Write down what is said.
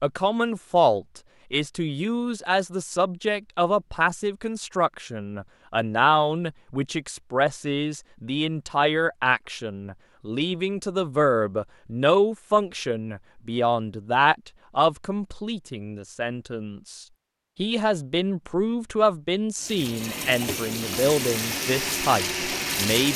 A common fault is to use as the subject of a passive construction a noun which expresses the entire action, leaving to the verb no function beyond that of completing the sentence. He has been proved to have been seen entering the building. This type may